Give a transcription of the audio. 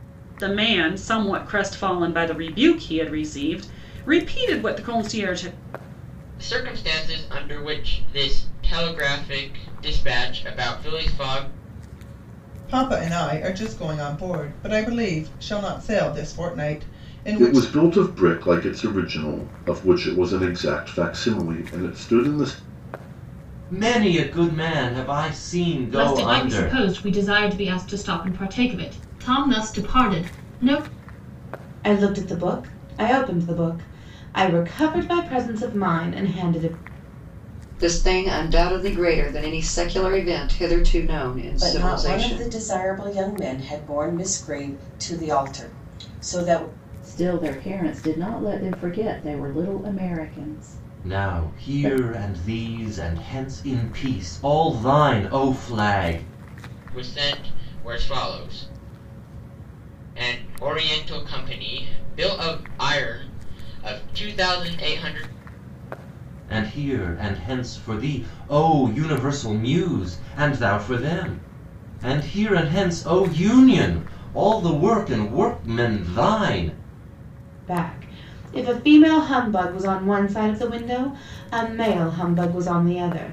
The man, somewhat crestfallen by the rebuke he had received, repeated what the concierge had... Circumstances under which this telegraphic dispatch about Phileas Fogg... Papa and I are just going on board, but I believe shall not sail this fortnight. It was built of brick like its original, of which it was an exact facsimile, and it stood in the... Many a good man have I seen go under. Lest it might be supposed we desired to be asked to stop and partake of it, Tom thus departed. No. I looked at the book. I opened the book. I recovered my presence of mind and handed it. This thing undoubtedly greater than any secular event hitherto known in civilization. But not one of the desirable young men had borne Miss Green to the altar, so that... Still, their parents did not let them forget they were little Americans. Now, here and these, and hence in peace, all thine, O flag. Was sent were as follows. An Oriental company, built of iron, of 2,800... And here and hence for thee, O universal muse, and thou for them. And here and hence, O Union, all the work and workmen thine. Back. If a female humbug was on one side of the window, a male humbug was on the other.